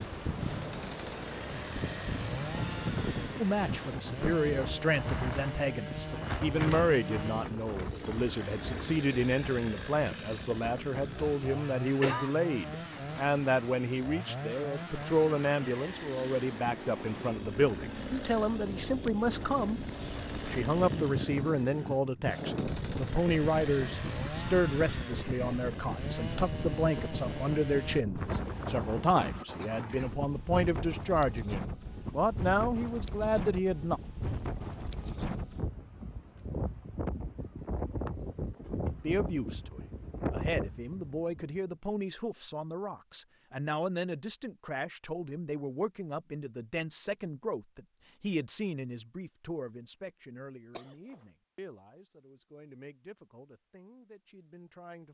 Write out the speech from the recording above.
No match for the superior strength of his antagonist. Even Murray did not know the lizard had succeeded in entering the plant, as the latter had told him that he was delayed, and that when he reached there, a patrol and ambulance were already backed up in front of the building. "You tell him that he simply must come." She hung up the receiver and then called a taxi. The Pony Riders stirred restlessly on their cots and tucked the blankets up under their chins. Several times he had been upon the point of discharging him, but now he was glad that he had not be of use to him. Ahead of him the boy could hear the pony's hoofs on the rocks, and now and then a distant crash told him they were working up into the dense second growth that he had seen in his brief tour of inspection earlier in the evening. He realized that it was going to make difficult a thing that she had been trying to